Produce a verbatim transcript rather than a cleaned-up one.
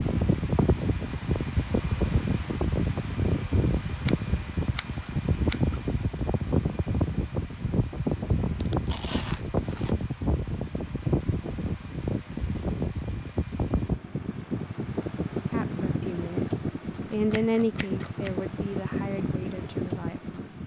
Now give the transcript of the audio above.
at thirty minutes, and in any case there would be the higher data to rely upon.